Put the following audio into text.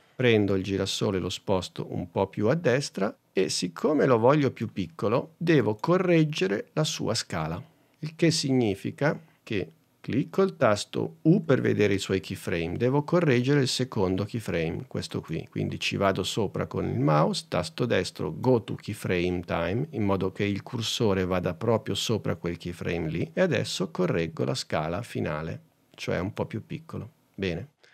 Prendo il girasole e lo sposto un po' più a destra e siccome lo voglio più piccolo, devo correggere la sua scala. Il che significa che clicco il tasto U per vedere i suoi keyframe. Devo correggere il secondo keyframe, questo qui. Quindi ci vado sopra con il mouse, tasto destro, Go to Keyframe Time, in modo che il cursore vada proprio sopra quel keyframe lì. E adesso correggo la scala finale, cioè un po' più piccolo. Bene.